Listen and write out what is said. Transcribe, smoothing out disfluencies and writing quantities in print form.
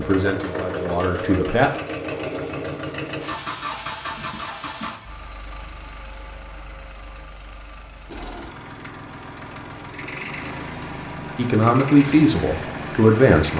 presented by the water to the pet. Economically feasible to advance